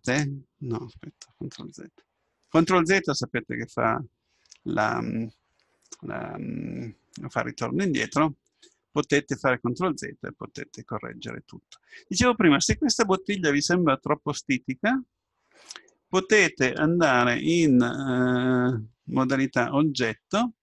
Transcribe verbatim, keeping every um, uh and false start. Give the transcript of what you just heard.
Z? No, aspetta, control Z. control Z sapete che fa, la, la, fa ritorno indietro. Potete fare control Z e potete correggere tutto. Dicevo prima, se questa bottiglia vi sembra troppo stitica, potete andare in eh, modalità oggetto